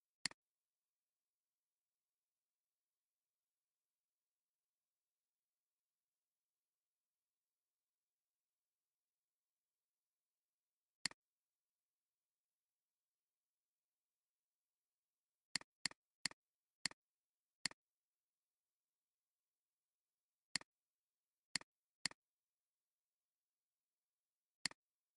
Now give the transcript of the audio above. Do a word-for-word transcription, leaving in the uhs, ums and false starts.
(no speech)